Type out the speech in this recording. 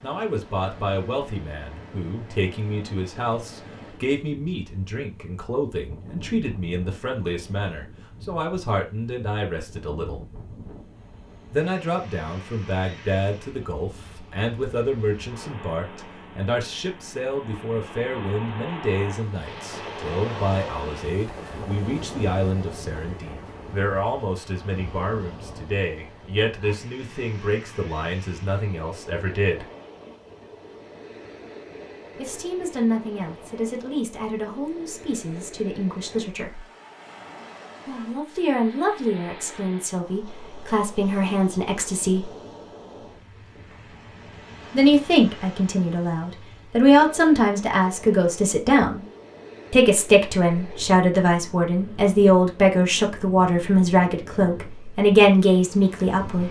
Now I was bought by a wealthy man, who, taking me to his house, gave me meat and drink and clothing, and treated me in the friendliest manner, so I was heartened and I rested a little. Then I dropped down from Baghdad to the Gulf, and with other merchants embarked, and our ship sailed before a fair wind many days and nights, till, by Allah's aid, we reached the island of Serendib. There are almost as many barrooms today, yet this new thing breaks the lines as nothing else ever did. If steam has done nothing else, it has at least added a whole new species to the English literature. Oh, lovelier and lovelier, exclaimed Sylvie, clasping her hands in ecstasy. Then you think, I continued aloud, that we ought sometimes to ask a ghost to sit down. Take a stick to him, shouted the vice-warden, as the old beggar shook the water from his ragged cloak, and again gazed meekly upward.